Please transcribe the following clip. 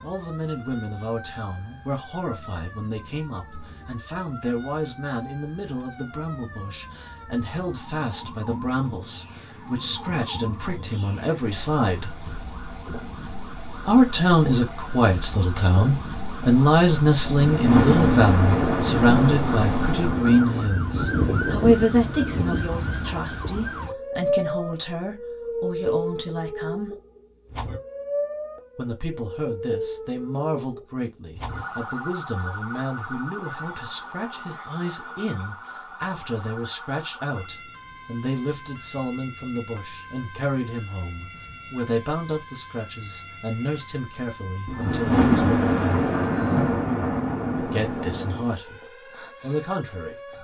All the men and women of our town were horrified when they came up and found their wise man in the middle of the bramble bush, and held fast by the brambles, which scratched and pricked him on every side. Our town is a quiet little town, and lies nestling in a little valley, surrounded by pretty green hills. However, that Dixon of yours is trusty, and can hold her, or your own till I come. When the people heard this, they marveled greatly at the wisdom of a man who knew how to scratch his eyes in after they were scratched out, and they lifted Solomon from the bush and carried him home, where they bound up the scratches and nursed him carefully until he was well again. Get disheartened. On the contrary,